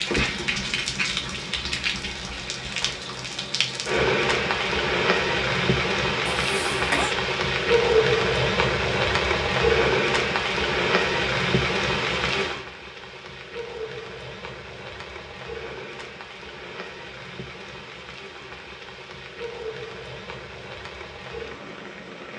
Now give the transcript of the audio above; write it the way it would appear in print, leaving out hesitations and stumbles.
(no speech)